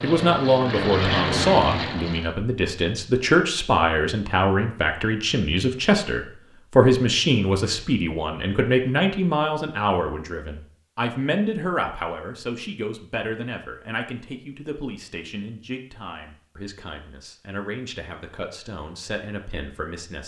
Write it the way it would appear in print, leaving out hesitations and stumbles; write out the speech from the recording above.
It was not long before Tom saw, looming up in the distance, the church spires and towering factory chimneys of Chester, for his machine was a speedy one and could make 90 miles an hour when driven. "I've mended her up, however, so she goes better than ever, and I can take you to the police station in jig time," for his kindness, and arranged to have the cut stone set in a pin for Miss Nessa.